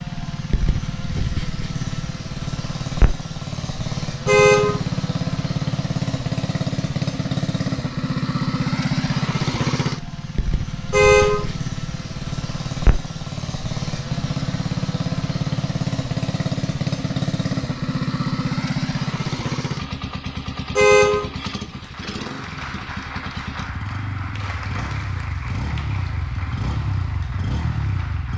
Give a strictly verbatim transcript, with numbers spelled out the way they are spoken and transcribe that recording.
(no speech)